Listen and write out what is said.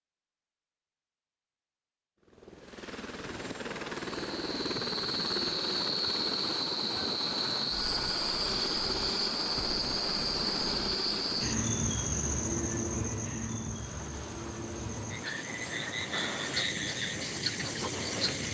(no speech)